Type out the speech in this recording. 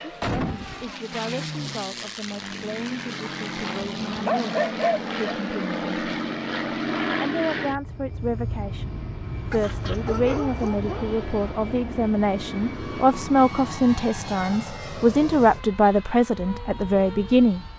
This sentence is the direct result of the most glaring judicial provision in the law, he continued, and there are grounds for its revocation. Firstly, the reading of the medical report of the examination of Smelkoff's intestines was interrupted by the President at the very beginning.